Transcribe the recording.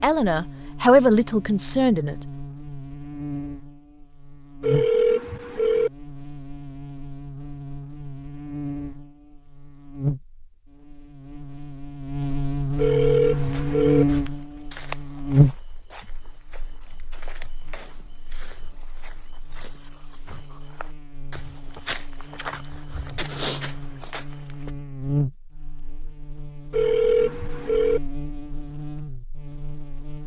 Eleanor, however little concerned in it.